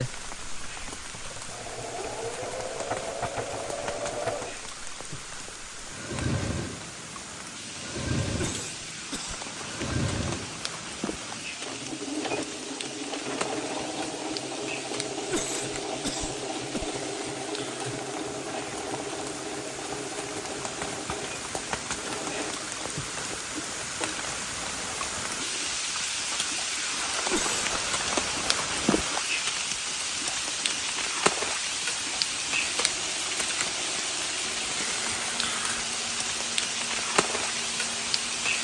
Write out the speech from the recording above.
(no speech)